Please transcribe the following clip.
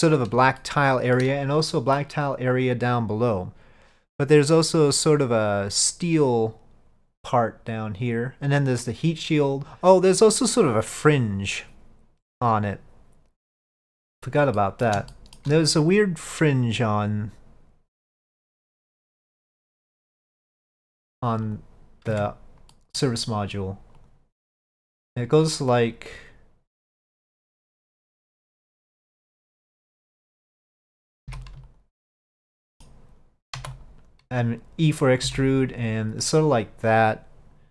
sort of a black tile area and also a black tile area down below. But there's also sort of a steel part down here, and then there's the heat shield. Oh, there's also sort of a fringe on it. Forgot about that. There's a weird fringe on the service module. It goes like and E for extrude, and it's sort of like that,